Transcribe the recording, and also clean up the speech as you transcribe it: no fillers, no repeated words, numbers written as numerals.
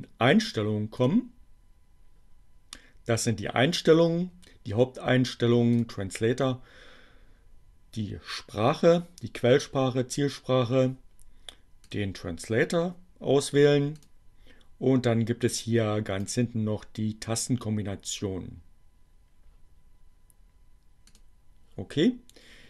Einstellungen kommen. Das sind die Einstellungen, die Haupteinstellungen, Translator, die Sprache, die Quellsprache, Zielsprache, den Translator auswählen und dann gibt es hier ganz hinten noch die Tastenkombinationen. Okay,